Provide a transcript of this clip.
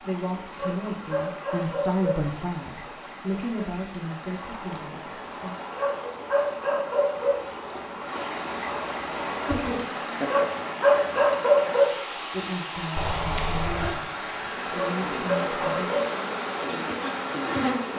They walked towards them, and side by side, looking about them as they proceeded. It was dark and gloomy. The road seemed deserted.